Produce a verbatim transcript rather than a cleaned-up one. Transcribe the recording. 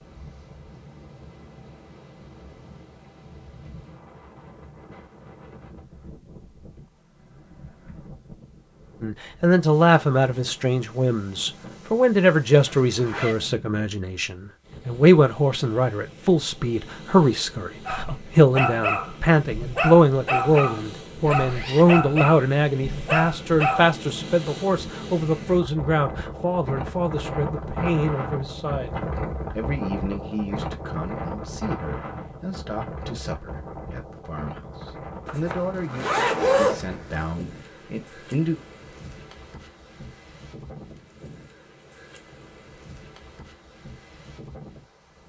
and then to laugh him out of his strange whims, for when did ever jesters incur a sick imagination? And away went horse and rider at full speed, hurry-scurry, up hill and down, panting and blowing like a whirlwind. Poor man groaned aloud in agony. Faster and faster sped the horse over the frozen ground. Farther and farther spread the pain over his side. Every evening he used to come and see her, and stop to supper at the farmhouse. And the daughter used to be sent down in, into